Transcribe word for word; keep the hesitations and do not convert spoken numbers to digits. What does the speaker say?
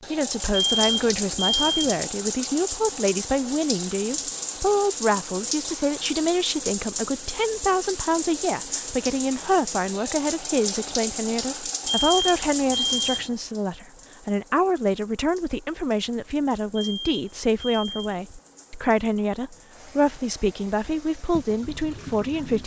You don't suppose that I am going to risk my popularity with these Newport ladies by winning, do you? Poor old Raffles used to say that she diminished his income a good ten thousand pounds a year by getting in her fine work ahead of his, explained Henrietta. I followed out Henrietta's instructions to the letter, and an hour later returned with the information that Fiametta was indeed safely on her way. Cried Henrietta. Roughly speaking, Buffy, we've pulled in between forty and fifty